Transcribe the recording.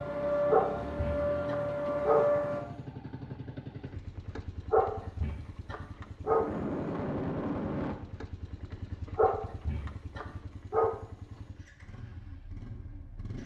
(no speech)